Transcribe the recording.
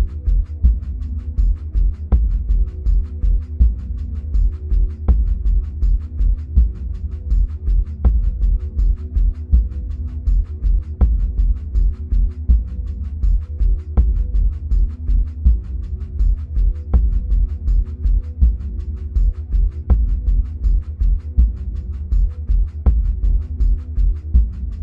(no speech)